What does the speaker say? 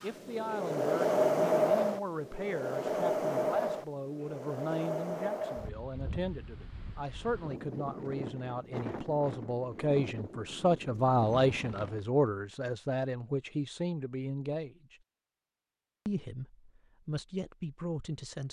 If the Islander had needed any more repairs, Captain Glassblow would have remained in Jacksonville and attended to them. I certainly could not reason out any plausible occasion for such a violation of his orders as that in which he seemed to be engaged. Him must yet be brought into sense